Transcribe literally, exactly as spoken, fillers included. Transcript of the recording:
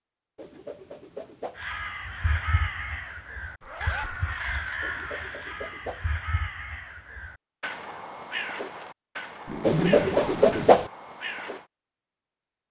(no speech)